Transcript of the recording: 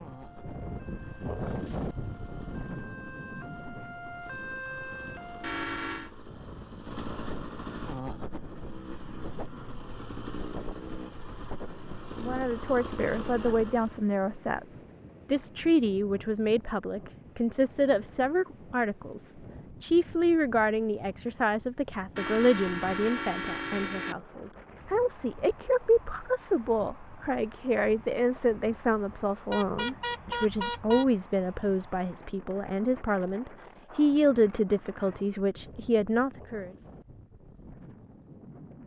One of the torchbearers led the way down some narrow steps. This treaty, which was made public, consisted of several articles, chiefly regarding the exercise of the Catholic religion by the Infanta and her household. Elsie, it can't be possible, cried Carrie the instant they found themselves alone. Which has always been opposed by his people and his parliament, he yielded to difficulties which he had not incurred.